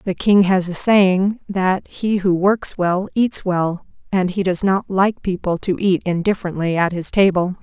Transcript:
The king has a saying that he who works well eats well, and he does not like people to eat indifferently at his table.